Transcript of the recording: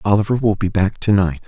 Oliver will be back tonight.